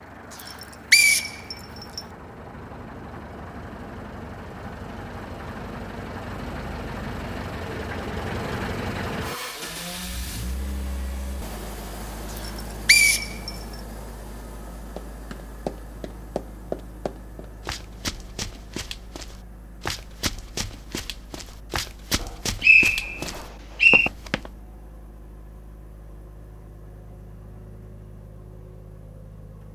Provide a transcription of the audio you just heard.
(no speech)